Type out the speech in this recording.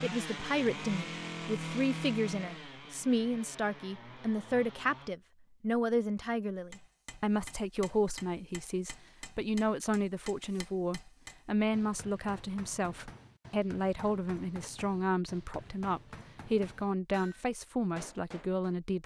It was the pirate dinghy, with 3 figures in her, Smee and Starkey, and the third a captive, no other than Tiger Lily. "I must take your horse, mate," he says, "but you know it's only the fortune of war. A man must look after himself. I hadn't laid hold of him in his strong arms and propped him up. He'd have gone down face foremost like a girl in a dead